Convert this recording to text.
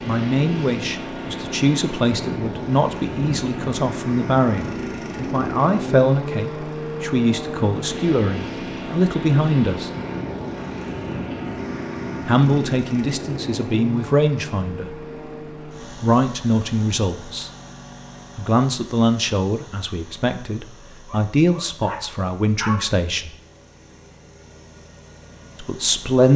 My main wish was to choose a place that would not be easily cut off from the barrier, and my eye fell on a cape which we used to call the Stewarine, a little behind us. Handball taking distances are beam with rangefinder. Right noting results. A glance at the land showed, as we expected, ideal spots for our wintering station. But splendid